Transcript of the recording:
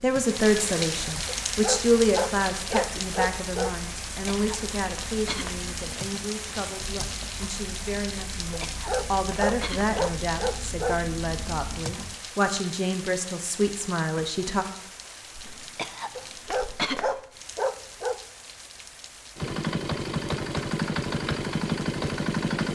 There was a third solution, which Julia Cloud kept in the back of her mind, and only took out occasionally with an angry, troubled look when she was very much annoyed. All the better for that, no doubt, said Gardy Led thoughtfully, watching Jane Bristol's sweet smile as she talked.